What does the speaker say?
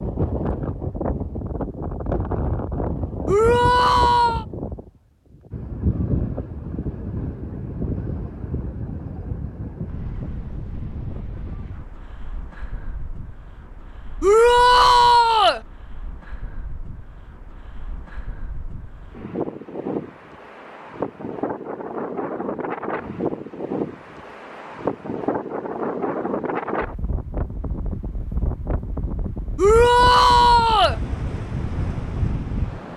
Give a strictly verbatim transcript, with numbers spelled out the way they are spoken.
(no speech)